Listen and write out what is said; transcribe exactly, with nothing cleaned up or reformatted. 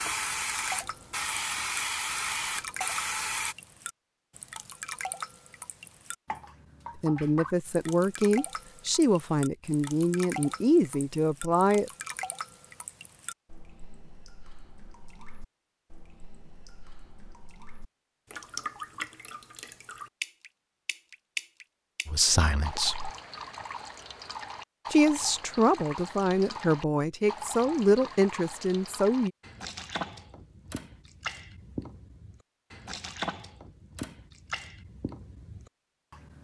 In beneficent working, she will find it convenient and easy to apply it. Was silence. She is troubled to find that her boy takes so little interest in so